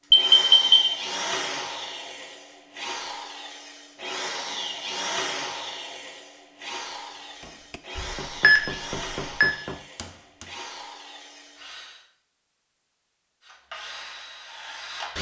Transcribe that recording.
(no speech)